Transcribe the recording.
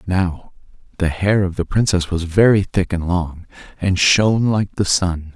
Now, the hair of the princess was very thick and long, and shone like the sun.